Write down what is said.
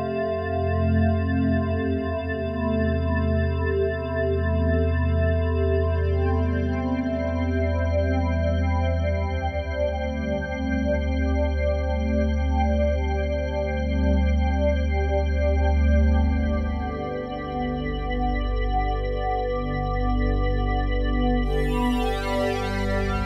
(no speech)